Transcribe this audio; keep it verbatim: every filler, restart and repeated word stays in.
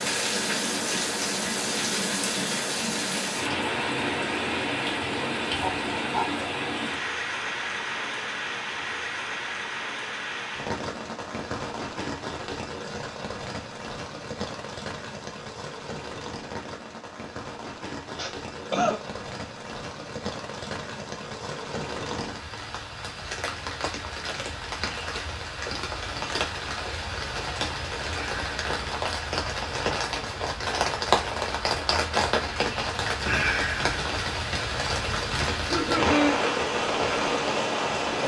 (no speech)